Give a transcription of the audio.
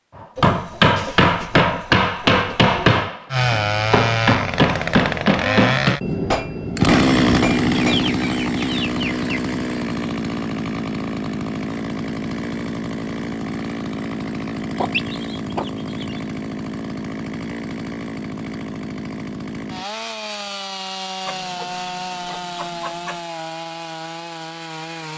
(no speech)